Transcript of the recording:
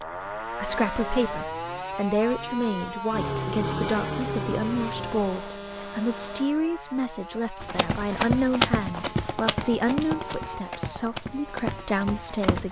A scrap of paper, and there it remained, white against the darkness of the unwashed boards, a mysterious message left there by an unknown hand, whilst the unknown footsteps softly crept down the stairs again.